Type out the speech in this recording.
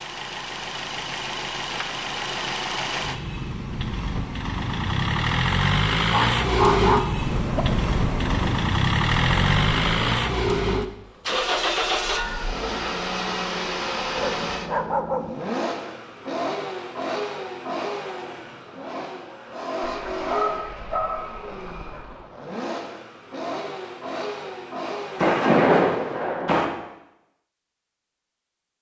(no speech)